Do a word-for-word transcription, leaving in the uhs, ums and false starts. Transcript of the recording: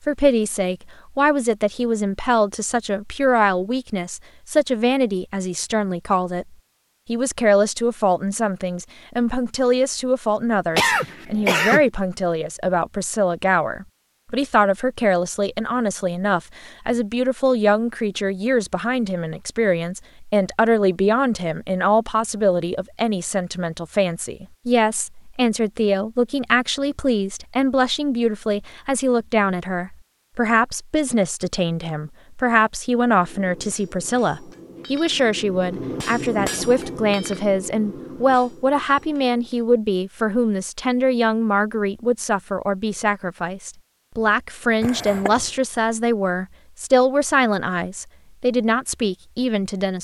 For pity's sake, why was it that he was impelled to such a puerile weakness, such a vanity, as he sternly called it? He was careless to a fault in some things, and punctilious to a fault in others, and he was very punctilious about Priscilla Gower. But he thought of her carelessly and honestly enough, as a beautiful young creature years behind him in experience, and utterly beyond him in all possibility of any sentimental fancy. "Yes," answered Theo, looking actually pleased, and blushing beautifully as he looked down at her. Perhaps business detained him. Perhaps he went oftener to see Priscilla. He was sure she would, after that swift glance of his, and, well, what a happy man he would be for whom this tender young Marguerite would suffer or be sacrificed. Black-fringed and lustrous as they were, still were silent eyes. They did not speak, even to Denis